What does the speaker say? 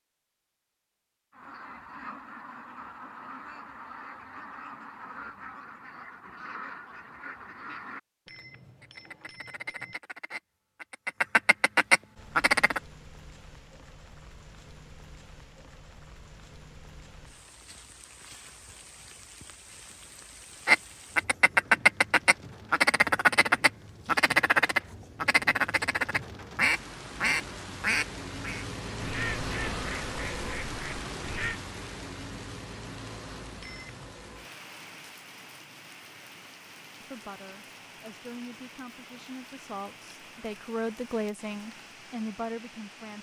Butter, as during the decomposition of the salts, they corrode the glazing, and the butter becomes bran